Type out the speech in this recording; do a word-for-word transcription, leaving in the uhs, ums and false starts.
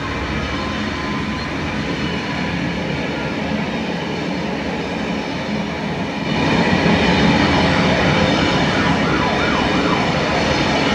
(no speech)